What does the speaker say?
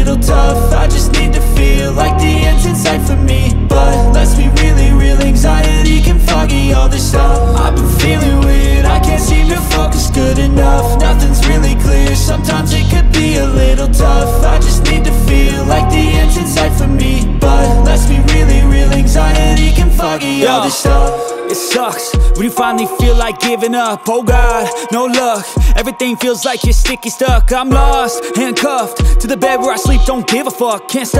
little tough, I just need to feel like the end's in sight for me. But let's be really real, anxiety can foggy all this stuff. I've been feeling weird, I can't seem to focus good enough. Nothing's really clear, sometimes it could be a little tough. I just need to feel like the end's in sight for me. But let's be really real, anxiety can foggy all this stuff. It sucks when you finally feel like giving up. Oh God, no luck, everything feels like you're sticky stuck. I'm lost, handcuffed to the bed where I sleep, don't give a fuck. Can't stop